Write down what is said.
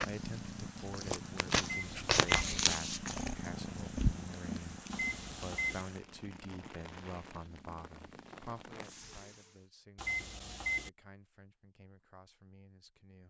I attempted to port it where it became too quick so that I could pass it over in the rain, but found it too deep and rough on the bottom. Promptly at sight of those signals, the kind Frenchman came across from me in his canoe.